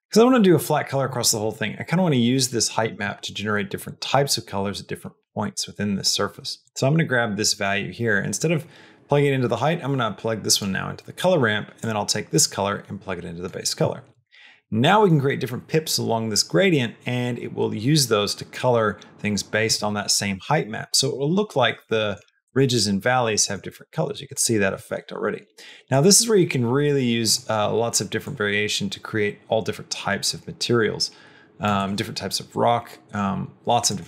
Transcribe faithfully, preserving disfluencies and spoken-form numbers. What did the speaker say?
Because I want to do a flat color across the whole thing, I kind of want to use this height map to generate different types of colors at different points within this surface. So I'm going to grab this value here. Instead of plugging it into the height, I'm going to plug this one now into the color ramp, and then I'll take this color and plug it into the base color. Now we can create different pips along this gradient, and it will use those to color things based on that same height map. So it will look like the ridges and valleys have different colors. You can see that effect already. Now this is where you can really use uh, lots of different variation to create all different types of materials, um, different types of rock, um, lots of different